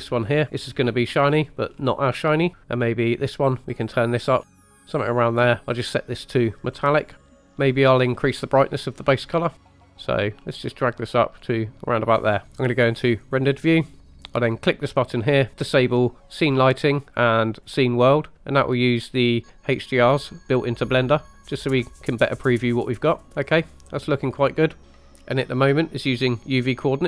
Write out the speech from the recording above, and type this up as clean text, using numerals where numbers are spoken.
This one here, this is going to be shiny, but not as shiny. And maybe this one, we can turn this up. Something around there. I'll just set this to metallic. Maybe I'll increase the brightness of the base colour. So let's just drag this up to around about there. I'm going to go into rendered view. I'll then click this button here, disable scene lighting and scene world, and that will use the HDRs built into Blender, just so we can better preview what we've got. Okay, that's looking quite good. And at the moment it's using UV coordinates.